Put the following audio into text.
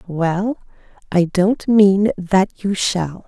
Well, I don't mean that you shall.